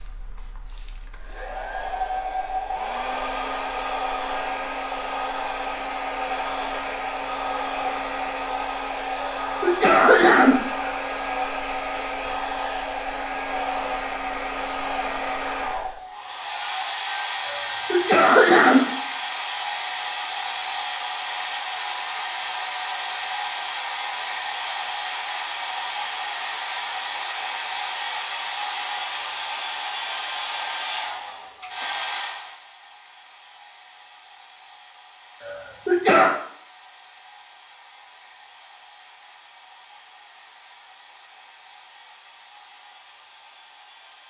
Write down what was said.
(no speech)